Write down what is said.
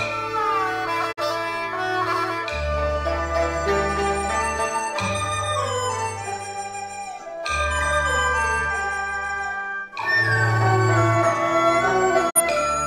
(no speech)